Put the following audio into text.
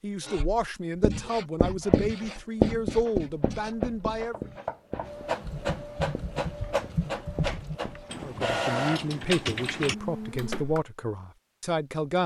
He used to wash me in the tub when I was a baby 3 years old, abandoned by everyone. Paragraph in the evening paper which he had propped against the water carafe beside Calgary.